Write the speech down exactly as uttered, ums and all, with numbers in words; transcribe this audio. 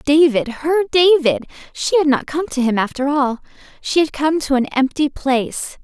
David, her David! She had not come to him after all. She had come to an empty place.